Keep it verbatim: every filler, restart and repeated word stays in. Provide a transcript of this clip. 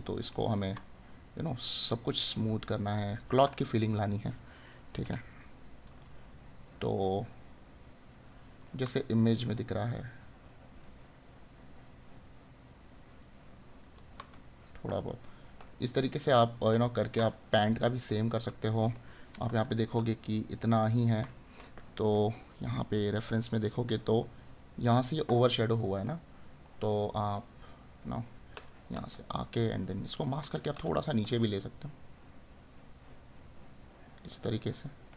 तो इसको हमें यू नो सब कुछ स्मूथ करना है, क्लॉथ की फीलिंग लानी है, ठीक है। तो जैसे इमेज में दिख रहा है, थोड़ा बहुत इस तरीके से आप यू नो करके आप पैंट का भी सेम कर सकते हो। आप यहाँ पे देखोगे कि इतना ही है, तो यहाँ पे रेफरेंस में देखोगे तो यहाँ से ये ओवर शेडो हुआ है ना, तो आप ना यहाँ से आके एंड देन इसको मास्क करके आप थोड़ा सा नीचे भी ले सकते हो इस तरीके से।